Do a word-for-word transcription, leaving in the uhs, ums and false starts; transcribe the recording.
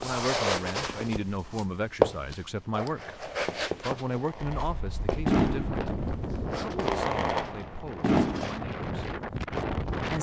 When I worked on a ranch, I needed no form of exercise except my work. But when I worked in an office, the case was different. I played pose with my neighbors.